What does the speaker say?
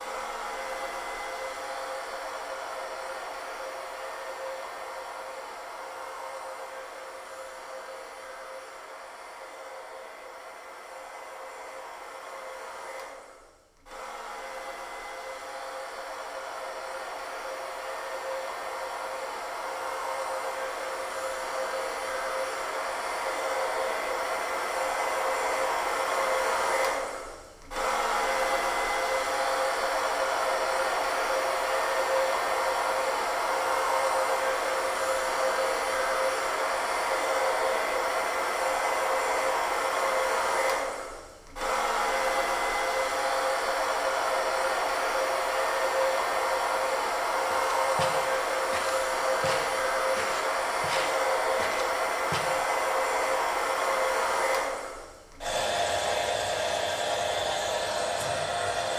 (no speech)